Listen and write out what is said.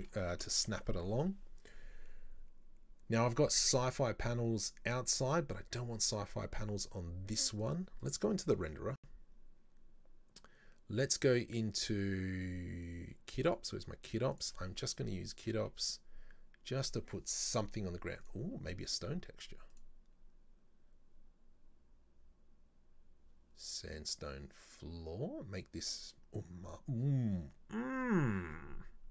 to snap it along. Now I've got sci-fi panels outside, but I don't want sci-fi panels on this one. Let's go into the renderer. Let's go into KitOps. Where's my KitOps? I'm just going to use KitOps just to put something on the ground. Oh, maybe a stone texture. Sandstone floor. Make this.